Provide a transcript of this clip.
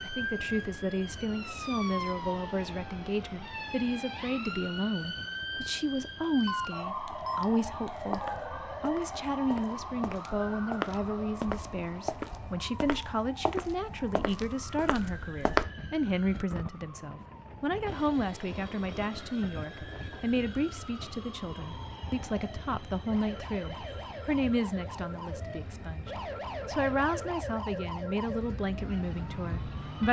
I think the truth is that he is feeling so miserable over his wrecked engagement that he is afraid to be alone. But she was always gay, always hopeful, always chattering and whispering of a beau and their rivalries and despairs. When she finished college, she was naturally eager to start on her career, and Henry presented himself. When I got home last week after my dash to New York, I made a brief speech to the children. Sleeps like a top the whole night through. Her name is next on the list to be expunged. So I roused myself again and made a little blanket removing tour.